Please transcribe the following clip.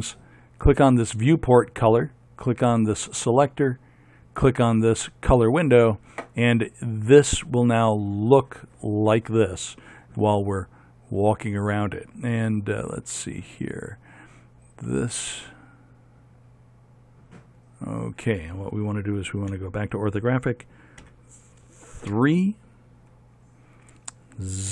click on this viewport color, click on this selector, click on this color window, and this will now look like this while we're walking around it. And let's see here. This. Okay, and what we want to do is we want to go back to orthographic 3.